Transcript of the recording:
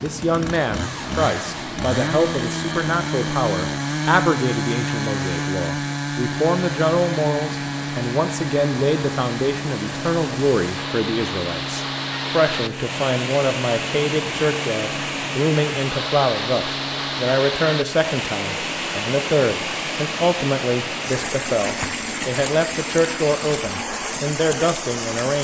This young man, Christ, by the help of a supernatural power, abrogated the ancient Mosaic law, reformed the general morals, and once again laid the foundation of eternal glory for the Israelites. Refreshing to find one of my faded churchyard blooming into flower thus. Then I returned a second time, and a third, and ultimately this befell. They had left the church door open, in their dusting and arranging